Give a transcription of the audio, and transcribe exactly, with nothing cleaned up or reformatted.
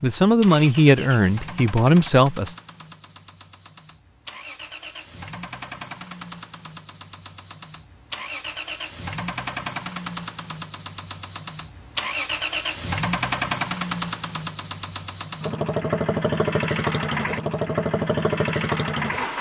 With some of the money he had earned, he bought himself a